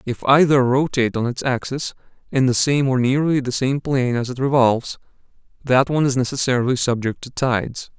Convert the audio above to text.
if either rotate on its axis in the same or nearly the same plane as it revolves, that one is necessarily subject to tides.